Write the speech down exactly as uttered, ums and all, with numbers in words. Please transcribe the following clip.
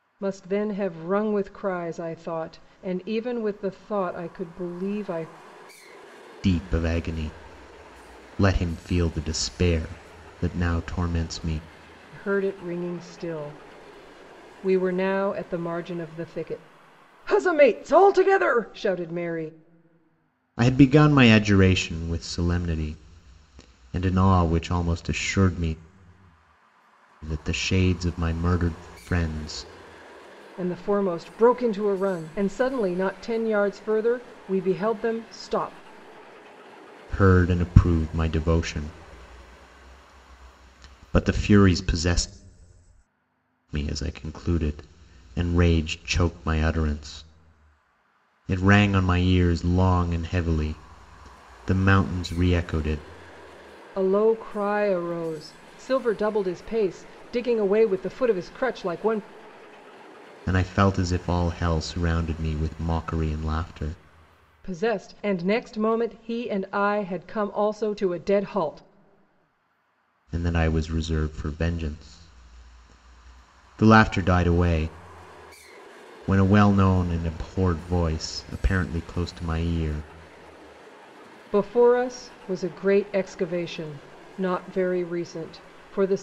must then have rung with cries, I thought, and even with the thought I could believe I... Deep of agony, let him feel the despair that now torments me. Heard it ringing still. We were now at the margin of the thicket. "Huzza, all together!" shouted Mary. I had begun my adjuration with solemnity, and an awe which almost assured me that the shades of my murdered friends... And the foremost broke into a run, and suddenly, not ten yards further, we beheld them stop. Heard and approved my devotion. But the furies possessed me as I concluded, and rage choked my utterance. It rang on my ears long and heavily. The mountains re-echoed it. A low cry arose. Silver doubled his pace, digging away with the foot of his crutch like one... And I felt as if all hell surrounded me with mockery and laughter. Possessed, and next moment he and I had come also to a dead halt. And that I was reserved for vengeance. The laughter died away, when a well-known and abhorred voice, apparently close to my ear... Before us was a great excavation, not very recent, for the